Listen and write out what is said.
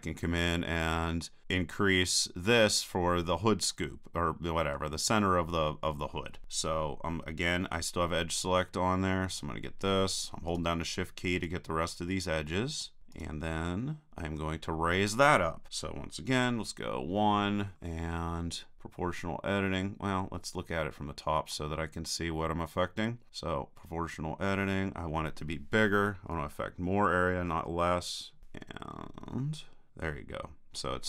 can come in and increase this for the hood scoop or whatever, the center of the hood. So again, I still have edge select on there, so I'm going to get this. I'm holding down the shift key to get the rest of these edges, and then I'm going to raise that up. So once again, let's go 1 and proportional editing. Well, let's look at it from the top so that I can see what I'm affecting. So proportional editing, I want it to be bigger. I want to affect more area, not less. And there you go. So it's